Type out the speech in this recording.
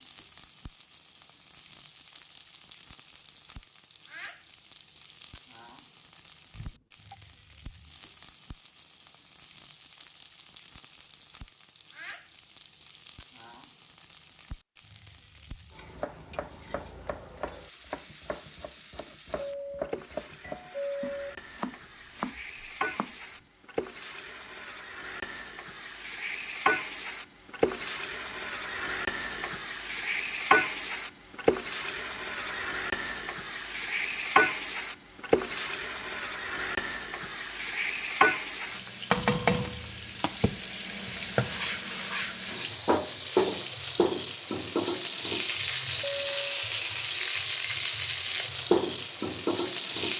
(no speech)